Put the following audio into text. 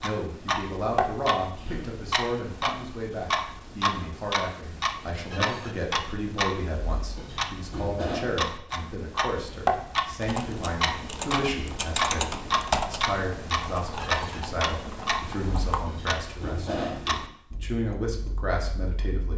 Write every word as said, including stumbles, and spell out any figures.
No, he gave a loud hurrah, picked up his sword, and fought his way back, the enemy hard after him. I shall never forget a pretty boy we had once. He was called the Cherub, and had been a chorister, sang behind him. "Who is she?" asked Teddy. He was tired and exhausted by his recital. He threw himself on the grass to rest, chewing a wisp of grass meditatively.